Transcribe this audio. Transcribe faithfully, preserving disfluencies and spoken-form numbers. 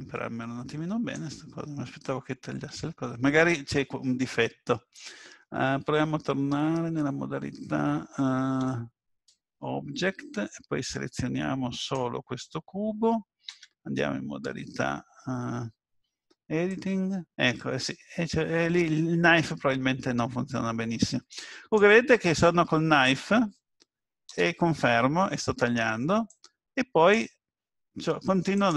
per almeno un attimino bene questa cosa, mi aspettavo che tagliasse le cose, magari c'è un difetto. Uh, proviamo a tornare nella modalità uh, object e poi selezioniamo solo questo cubo, andiamo in modalità uh, editing, ecco, eh sì, e cioè, lì il knife probabilmente non funziona benissimo. Comunque vedete che sono col knife e confermo e sto tagliando e poi cioè, continuo